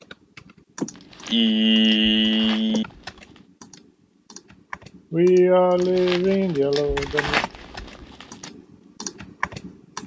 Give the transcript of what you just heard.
We are living yellow.